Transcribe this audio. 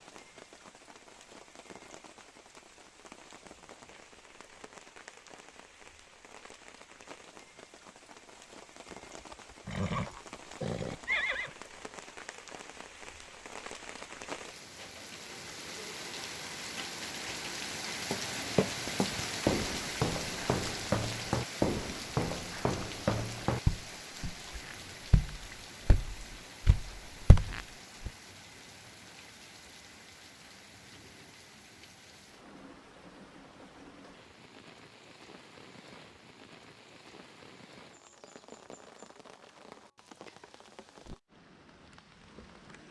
(no speech)